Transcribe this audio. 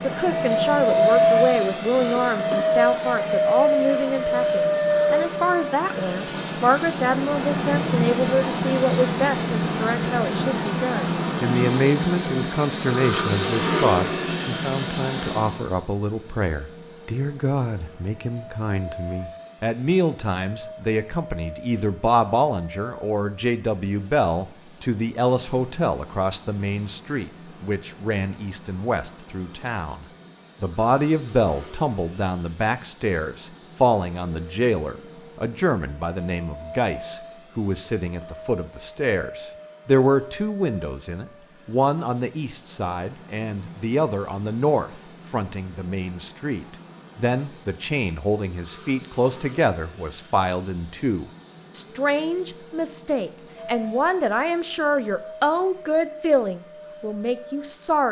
The cook and Charlotte worked away with willing arms and stout hearts at all the moving and packing, and as far as that went, Margaret's admirable sense enabled her to see what was best and to direct how it should be done. In the amazement and consternation of this thought, she found time to offer up a little prayer. Dear God, make him kind to me. At meal times, they accompanied either Bob Ollinger or J.W. Bell to the Ellis Hotel across the main street, which ran east and west through town. The body of Bell tumbled down the back stairs, falling on the jailer, a German by the name of Geiss, who was sitting at the foot of the stairs. There were 2 windows in it, one on the east side and the other on the north, fronting the main street. Then the chain holding his feet close together was filed in 2. Strange mistake, and one that I am sure your own good feeling will make you sorry